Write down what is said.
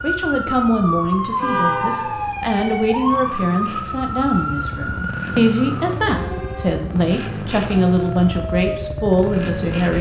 Rachel had come one morning to see Dorcas, and, awaiting her appearance, sat down in this room. "Easy as that," said Lake, chucking a little bunch of grapes full into Sir Harry.